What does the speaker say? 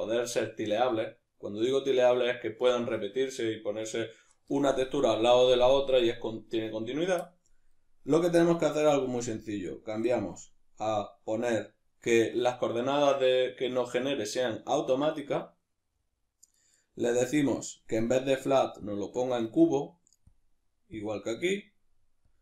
poder ser tileables. Cuando digo tileables es que puedan repetirse y ponerse una textura al lado de la otra y tiene continuidad. Lo que tenemos que hacer es algo muy sencillo. Cambiamos a poner que las coordenadas que nos genere sean automáticas. Le decimos que en vez de flat nos lo ponga en cubo, igual que aquí.